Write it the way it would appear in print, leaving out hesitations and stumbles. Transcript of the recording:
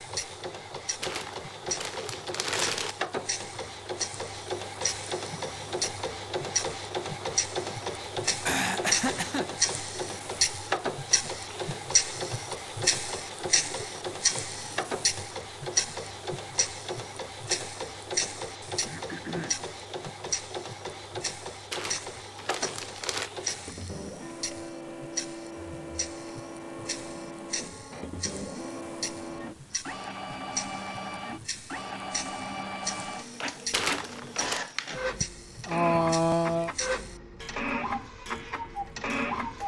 (no speech)